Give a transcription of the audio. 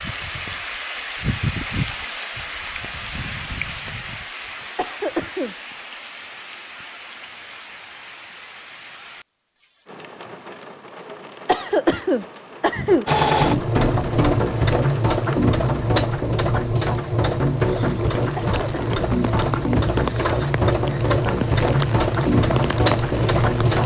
(no speech)